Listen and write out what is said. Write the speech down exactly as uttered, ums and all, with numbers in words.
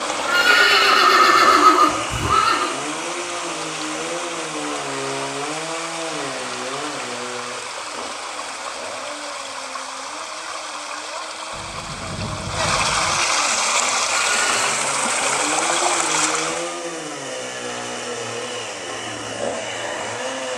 (no speech)